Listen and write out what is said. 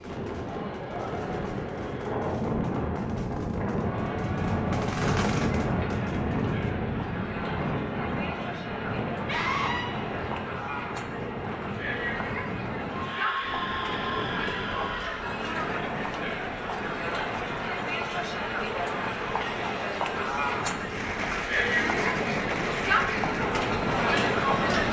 (no speech)